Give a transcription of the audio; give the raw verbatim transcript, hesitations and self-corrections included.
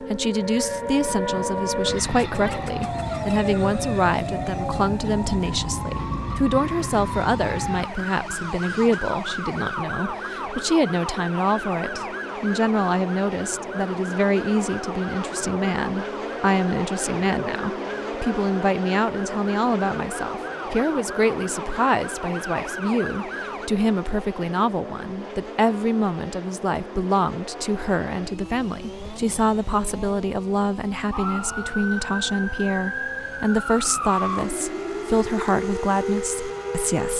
and she deduced the essentials of his wishes quite correctly, and having once arrived at them clung to them tenaciously. To adorn herself for others might perhaps have been agreeable, she did not know, but she had no time at all for it. In general, I have noticed that it is very easy to be an interesting man. I am an interesting man now. People invite me out and tell me all about myself. Pierre was greatly surprised by his wife's view, to him a perfectly novel one, that every moment of his life belonged to her and to the family. She saw the possibility of love and happiness between Natasha and Pierre, and the first thought of this filled her heart with gladness. Yes, yes,